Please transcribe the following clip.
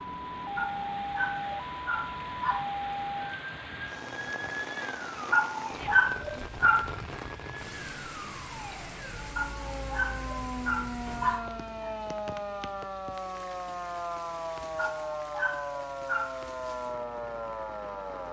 (no speech)